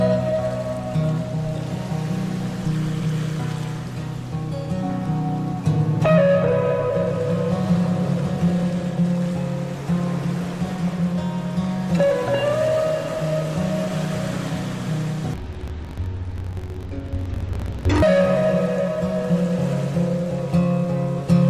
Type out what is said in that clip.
(no speech)